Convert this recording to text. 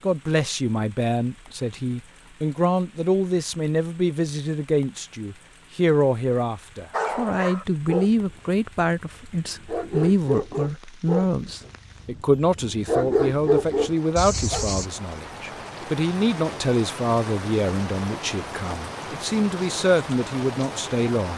God bless you, my bairn, said he, and grant that all this may never be visited against you, here or hereafter. For I to believe a great part of its liver or nerves. It could not, as he thought, be held effectually without his father's knowledge. But he need not tell his father the errand on which he had come. It seemed to be certain that he would not stay long.